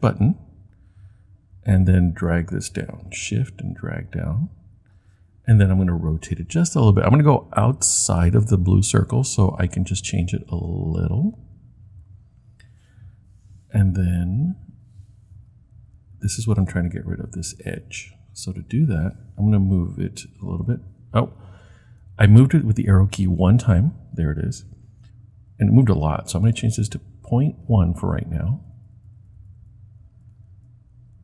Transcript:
button and then drag this down. Shift and drag down. And then I'm going to rotate it just a little bit. I'm going to go outside of the blue circle so I can just change it a little. And then this is what I'm trying to get rid of, this edge. So to do that, I'm going to move it a little bit. Oh, I moved it with the arrow key one time. There it is. And it moved a lot. So I'm going to change this to 0.1 for right now.